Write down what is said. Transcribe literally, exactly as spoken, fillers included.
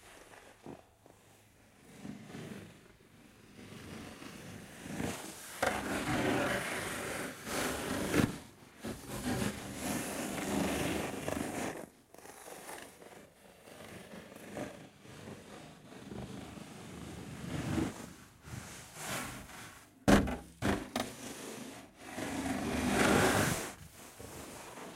(no speech)